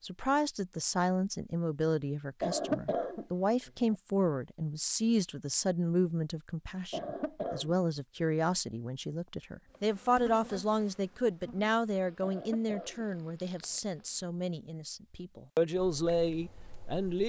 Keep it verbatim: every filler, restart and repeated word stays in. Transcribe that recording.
Surprised at the silence and immobility of her customer, the wife came forward and was seized with a sudden movement of compassion, as well as of curiosity, when she looked at her. "They have fought it off as long as they could, but now they are going in their turn where they have sent so many innocent people." Virgil's lay, and